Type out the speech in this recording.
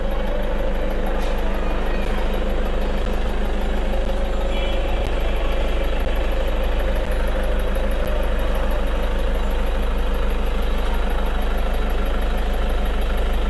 (no speech)